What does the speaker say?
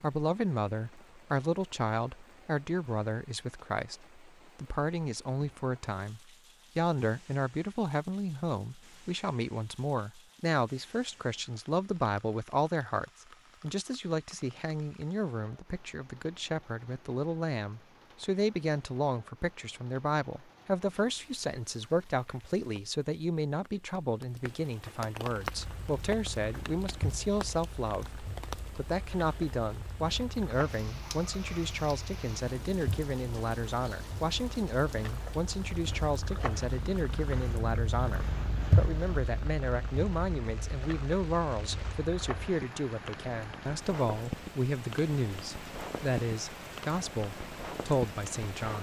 Our beloved mother, our little child, our dear brother is with Christ. The parting is only for a time. Yonder, in our beautiful heavenly home, we shall meet once more. Now, these first Christians loved the Bible with all their hearts, and just as you like to see hanging in your room the picture of the Good Shepherd with the little lamb, so they began to long for pictures from their Bible. Have the first few sentences worked out completely so that you may not be troubled in the beginning to find words. Voltaire said, "We must conceal self-love." But that cannot be done. Washington Irving once introduced Charles Dickens at a dinner given in the latter's honor. But remember that men erect no monuments and leave no laurels for those who fear to do what they can. Last of all, we have the good news, that is, Gospel, told by St. John.